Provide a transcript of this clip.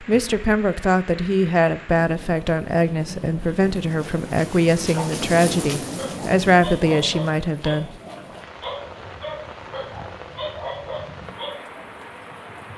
Mr. Pembroke thought that he had a bad effect on Agnes and prevented her from acquiescing in the tragedy as rapidly as she might have done.